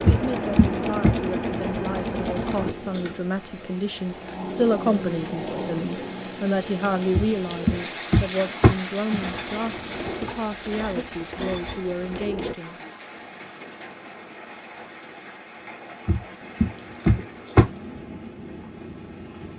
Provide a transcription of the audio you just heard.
The immediate desire to represent life at all costs under dramatic conditions still accompanies Mr. Symonds, and that he hardly realizes that what seems romance to us was half reality to those who were engaged in it.